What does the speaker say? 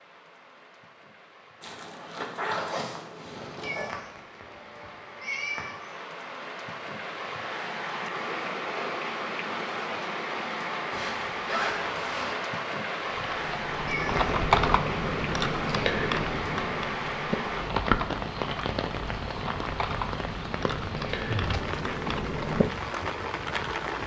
(no speech)